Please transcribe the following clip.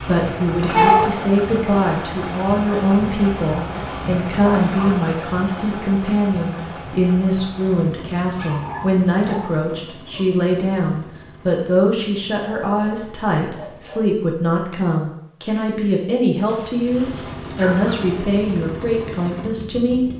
But you would have to say goodbye to all your own people and come and be my constant companion in this ruined castle. When night approached, she lay down, but though she shut her eyes tight, sleep would not come. Can I be of any help to you, and thus repay your great kindness to me?